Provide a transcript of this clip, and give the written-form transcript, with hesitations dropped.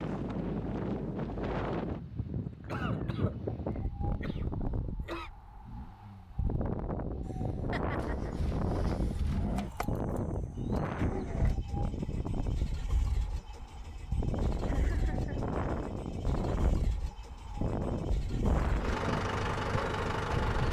(no speech)